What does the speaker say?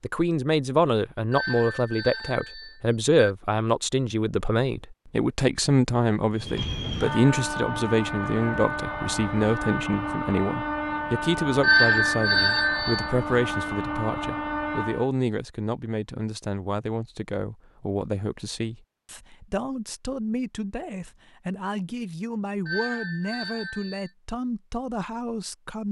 The Queen's maids of honour are not more cleverly decked out. And observe, I am not stingy with the pomade. It would take some time, obviously, but the interested observation of the young doctor received no attention from anyone. Yaquita was occupied with Cyberlink, with the preparations for the departure, but the old negress could not be made to understand why they wanted to go, or what they hoped to see. Don't stone me to death, and I'll give you my word never to let Tom Totherhouse come